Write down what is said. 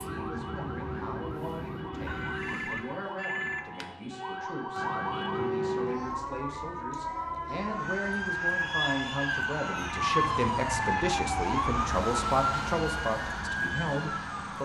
He was wondering how long it would take for Laura Radley to make useful troops out of the newly surrendered slave soldiers, and where he was going to find contragravity to shift them expeditiously from trouble spot to trouble spot to be held